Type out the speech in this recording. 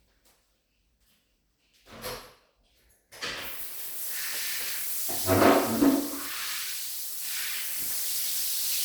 (no speech)